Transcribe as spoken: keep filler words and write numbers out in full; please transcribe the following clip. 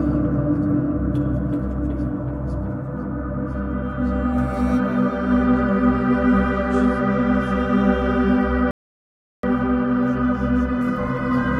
(no speech)